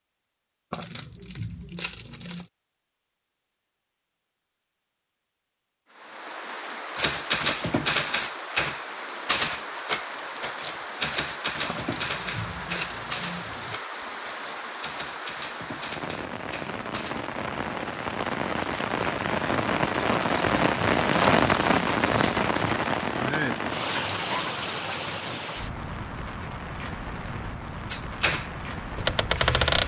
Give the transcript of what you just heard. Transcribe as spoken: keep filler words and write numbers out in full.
(no speech)